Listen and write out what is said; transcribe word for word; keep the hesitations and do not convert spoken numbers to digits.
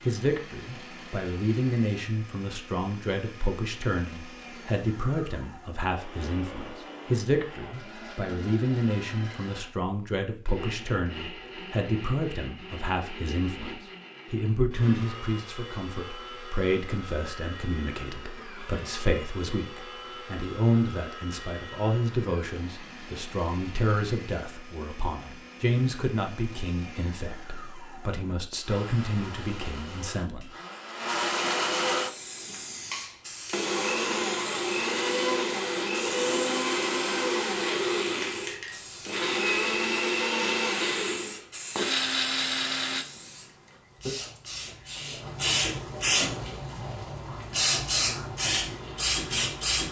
His victory, by relieving the nation from the strong dread of Popish tyranny, had deprived him of half his influence. His victory, by relieving the nation from the strong dread of Popish tyranny, had deprived him of half his influence. He importuned his priests for comfort, prayed, confessed, and communicated. But his faith was weak, and he owned that, in spite of all his devotions, the strong terrors of death were upon him. James could not be king in effect, but he must still continue to be king in semblance.